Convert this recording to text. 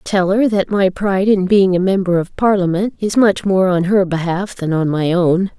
Tell her that my pride in being a member of Parliament is much more on her behalf than on my own.